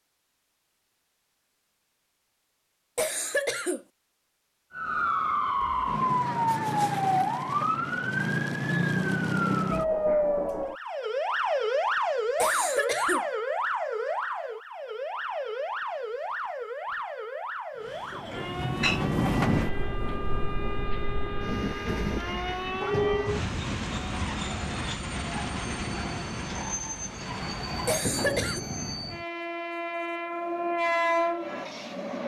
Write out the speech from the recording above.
(no speech)